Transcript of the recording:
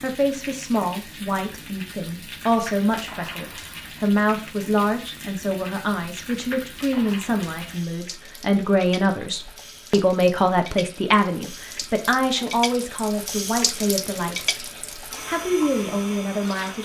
Her face was small, white, and thin, also much freckled. Her mouth was large, and so were her eyes, which looked green in some light and moods, and gray in others. People may call that place the Avenue, but I shall always call it the White Way of Delight. Have we really only another mile to